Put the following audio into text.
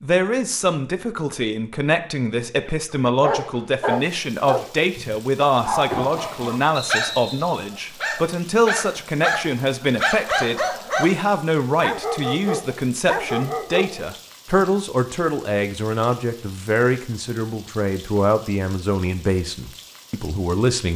There is some difficulty in connecting this epistemological definition of data with our psychological analysis of knowledge, but until such connection has been effected, we have no right to use the conception data. Turtles or turtle eggs are an object of very considerable trade throughout the Amazonian basin. People who are listening